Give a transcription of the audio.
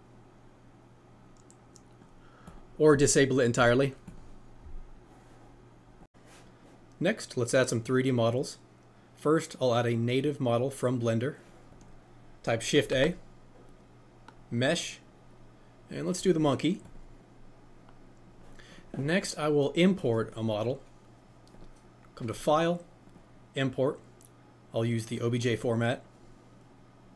or disable it entirely. Next, let's add some 3D models. First, I'll add a native model from Blender. Type Shift-A, Mesh, and let's do the monkey. Next, I will import a model. Come to File, Import. I'll use the OBJ format.